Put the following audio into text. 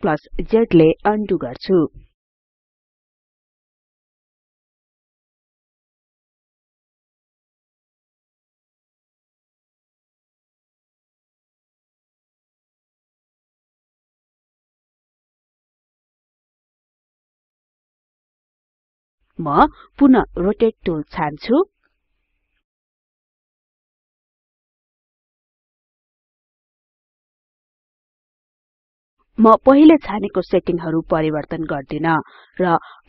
CTRL+Z ले undo गर्छु म पुनः रोटेट टुल छान्छु म पहिले छानेको सेटिङहरु परिवर्तन गर्दिन र